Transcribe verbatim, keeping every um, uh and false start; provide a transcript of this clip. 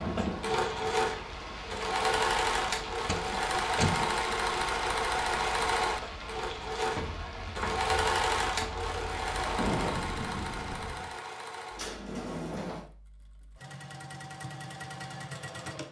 (no speech)